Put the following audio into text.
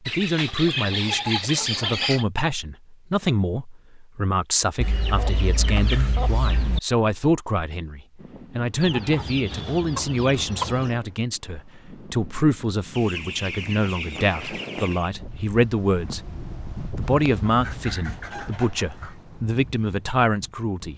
"If these only prove, my liege, the existence of a form of passion, nothing more," remarked Suffolk after he had scanned them. "Why?" "So I thought," cried Henry, "and I turned a deaf ear to all insinuations thrown out against her, till proof was afforded which I could no longer doubt." The light, he read the words: "The body of Mark Fitton, the butcher, the victim of a tyrant's cruelty,